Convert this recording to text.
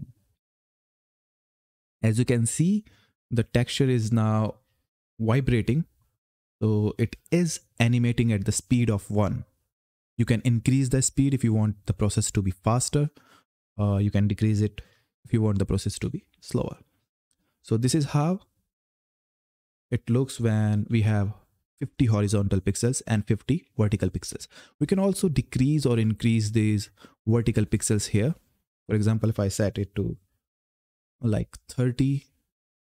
As you can see, the texture is now vibrating. So it is animating at the speed of 1. You can increase the speed if you want the process to be faster. You can decrease it if you want the process to be slower. So this is how it looks when we have 50 horizontal pixels and 50 vertical pixels. We can also decrease or increase these vertical pixels here. For example, if I set it to like 30